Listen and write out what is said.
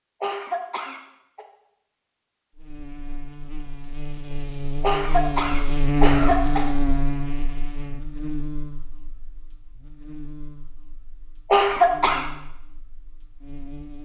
(no speech)